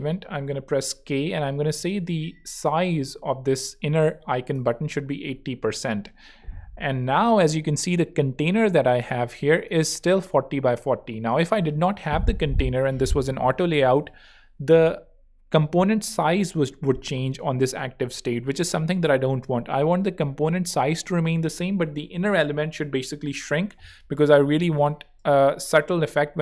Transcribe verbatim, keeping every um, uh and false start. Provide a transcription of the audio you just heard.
event, I'm going to press K and I'm going to say the size of this inner icon button should be eighty percent. And now, as you can see, the container that I have here is still forty by forty. Now, if I did not have the container and this was an auto layout, the component size was, would change on this active state, which is something that I don't want. I want the component size to remain the same, but the inner element should basically shrink because I really want a subtle effect